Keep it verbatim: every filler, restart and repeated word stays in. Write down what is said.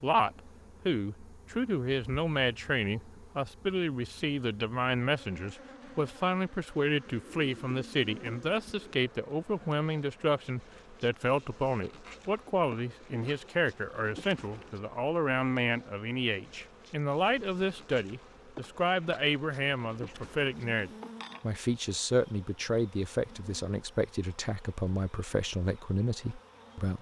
Lot, who, true to his nomad training, hospitably received the divine messengers, was finally persuaded to flee from the city and thus escape the overwhelming destruction that fell upon it. What qualities in his character are essential to the all-around man of any age? In the light of this study, describe the Abraham of the prophetic narrative. My features certainly betrayed the effect of this unexpected attack upon my professional equanimity. About